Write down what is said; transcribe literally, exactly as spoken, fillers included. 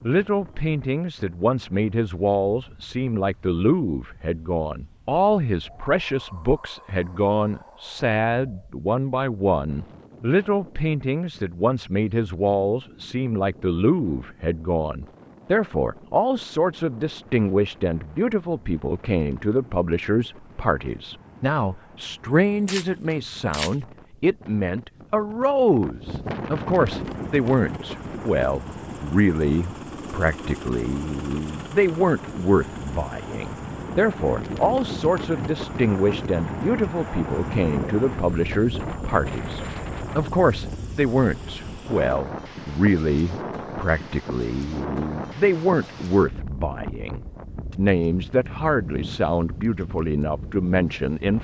Little paintings that once made his walls seem like the Louvre had gone. All his precious books had gone, sad, one by one. Little paintings that once made his walls seem like the Louvre had gone. Therefore, all sorts of distinguished and beautiful people came to the publisher's parties. Now, strange as it may sound, it meant a rose. Of course, they weren't, well, really, practically, they weren't worth buying. Therefore, all sorts of distinguished and beautiful people came to the publisher's parties. Of course, they weren't, well, really, practically, they weren't worth buying. Names that hardly sound beautiful enough to mention in